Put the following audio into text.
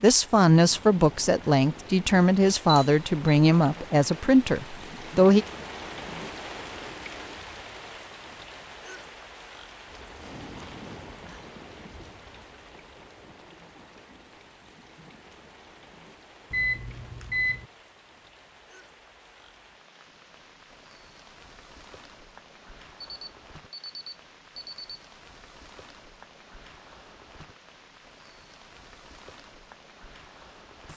This fondness for books at length determined his father to bring him up as a printer, though he